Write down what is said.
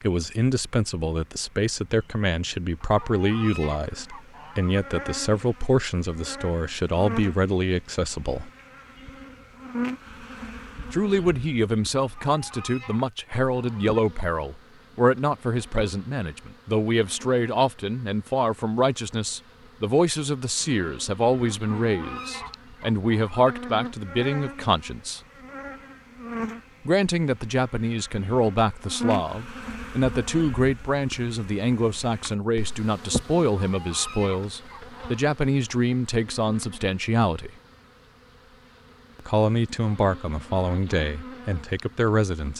It was indispensable that the space at their command should be properly utilized, and yet that the several portions of the store should all be readily accessible. Truly would he of himself constitute the much-heralded Yellow Peril, were it not for his present management. Though we have strayed often and far from righteousness, the voices of the seers have always been raised, and we have harked back to the bidding of conscience. Granting that the Japanese can hurl back the Slav, and that the two great branches of the Anglo-Saxon race do not despoil him of his spoils, the Japanese dream takes on substantiality. The colony to embark on the following day, and take up their residence